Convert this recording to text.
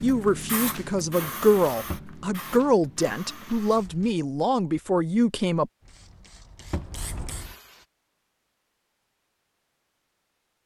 You refused because of a girl. A girl, Dent, who loved me long before you came up.